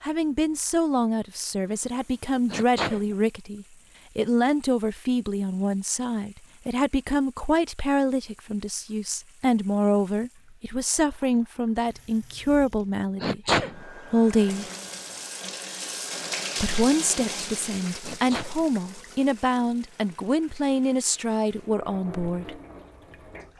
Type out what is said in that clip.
Having been so long out of service, it had become dreadfully rickety. It leant over feebly on one side. It had become quite paralytic from disuse, and moreover, it was suffering from that incurable malady, old age. But one step to descend, and Homo in a bound and Gwynplaine in a stride were on board.